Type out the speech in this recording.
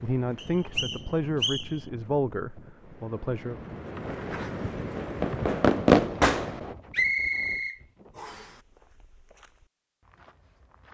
Do he not think that the pleasure of riches is vulgar, while the pleasure of...